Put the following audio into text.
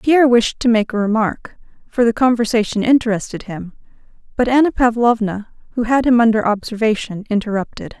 Pierre wished to make a remark, for the conversation interested him, but Anna Pavlovna, who had him under observation, interrupted.